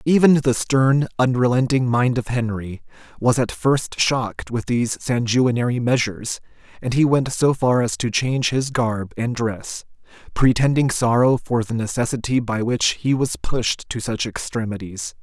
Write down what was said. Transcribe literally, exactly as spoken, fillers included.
Even the stern, unrelenting mind of Henry was at first shocked with these sanguinary measures, and he went so far as to change his garb and dress, pretending sorrow for the necessity by which he was pushed to such extremities.